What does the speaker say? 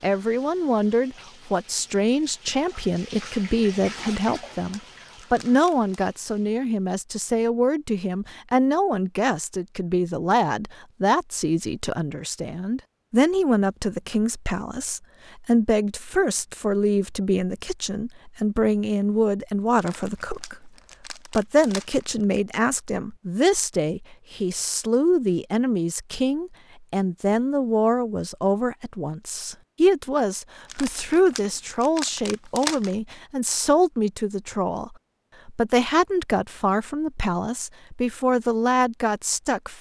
Everyone wondered what strange champion it could be that had helped them, but no one got so near him as to say a word to him, and no one guessed it could be the lad. That's easy to understand. Then he went up to the king's palace and begged first for leave to be in the kitchen and bring in wood and water for the cook. But then the kitchen maid asked him. This day he slew the enemy's king, and then the war was over at once. He it was who threw this troll shape over me and sold me to the troll. But they hadn't got far from the palace before the lad got stuck